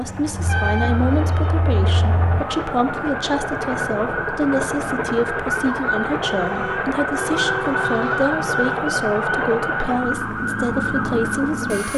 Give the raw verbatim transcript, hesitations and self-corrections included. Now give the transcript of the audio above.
asked Missus Viner a moment's perturbation, but she promptly adjusted herself to the necessity of proceeding on her journey, and her decision confirmed Darrow's vague resolve to go to Paris instead of retracing his way to